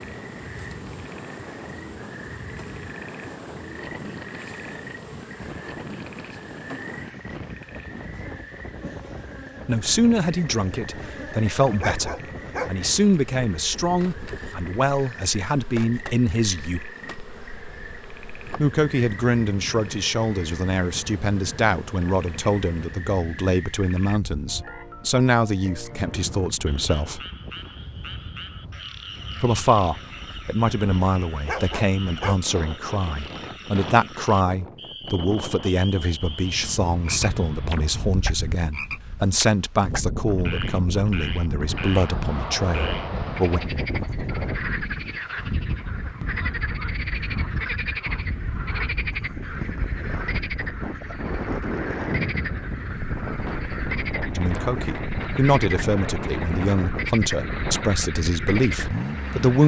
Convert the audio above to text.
No sooner had he drunk it than he felt better, and he soon became as strong and well as he had been in his youth. Mukoki had grinned and shrugged his shoulders with an air of stupendous doubt when Rod had told him that the gold lay between the mountains, so now the youth kept his thoughts to himself. From afar, it might have been a mile away, there came an answering cry, and at that cry the wolf at the end of his babiche thong settled upon his haunches again, and sent back the call that comes only when there is blood upon the trail, or when... Mukoki, who nodded affirmatively when the young hunter expressed it as his belief that the wound